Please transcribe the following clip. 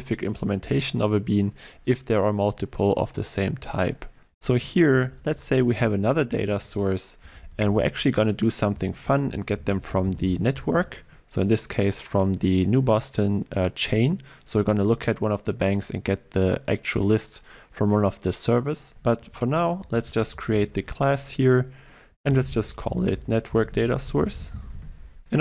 specific implementation of a bean if there are multiple of the same type. So here, let's say we have another data source and we're actually going to do something fun and get them from the network. So in this case, from the New Boston chain. So we're going to look at one of the banks and get the actual list from one of the servers. But for now, let's just create the class here and let's just call it network data source.